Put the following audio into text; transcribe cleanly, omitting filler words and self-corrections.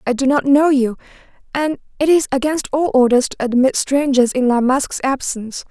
I do not know you, and it is against all orders to admit strangers in La Masque's absence.